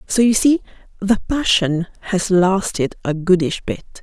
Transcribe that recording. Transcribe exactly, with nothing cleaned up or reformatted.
So you see, the passion has lasted a goodish bit.